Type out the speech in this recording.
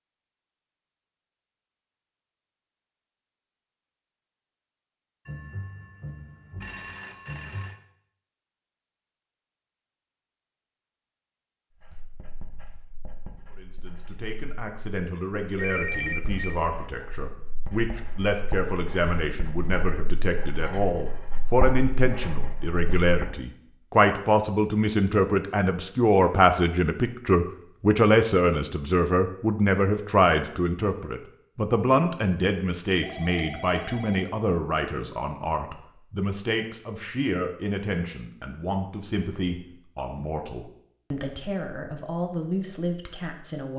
For instance, to take an accidental irregularity in a piece of architecture, which less careful examination would never have detected at all, for an intentional irregularity, quite possible to misinterpret an obscure passage in a picture, which a less earnest observer would never have tried to interpret. But the blunt and dead mistakes made by too many other writers on art, the mistakes of sheer inattention and want of sympathy, are mortal. The terror of all the loose-lived cats in a